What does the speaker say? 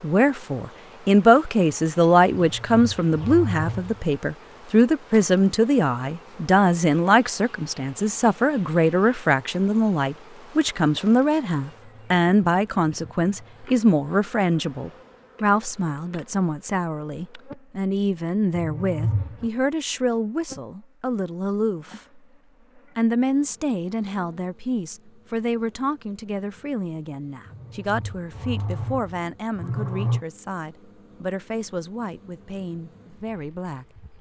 Wherefore, in both cases the light which comes from the blue half of the paper through the prism to the eye does, in like circumstances, suffer a greater refraction than the light which comes from the red half, and by consequence is more refrangible. Ralph smiled, but somewhat sourly, and even therewith he heard a shrill whistle a little aloof. And the men stayed and held their peace, for they were talking together freely again now. She got to her feet before Van Emmon could reach her side, but her face was white with pain, very black.